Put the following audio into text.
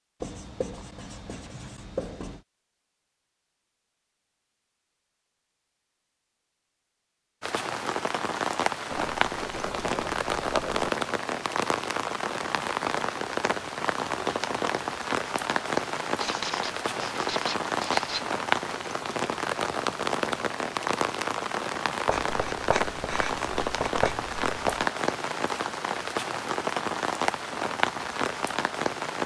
(no speech)